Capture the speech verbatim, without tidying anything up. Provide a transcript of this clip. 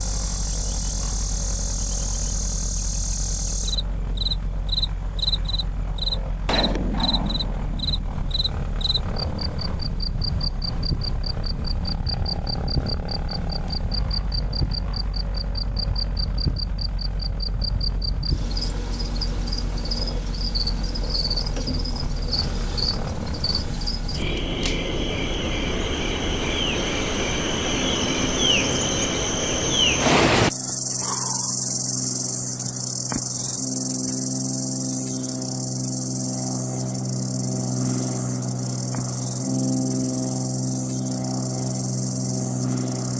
(no speech)